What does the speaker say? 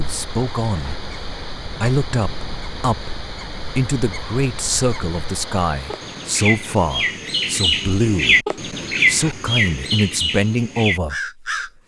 spoke on. I looked up, into the great circle of the sky, so far, so blue, so kind in its bending over.